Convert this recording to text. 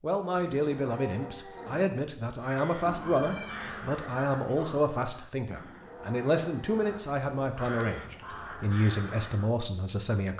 Well, my dearly beloved Imps, I admit that I am a fast runner, but I am also a fast thinker, and in less than 2 minutes I had my plan arranged. In using Esther Mawson as a semi-accomplished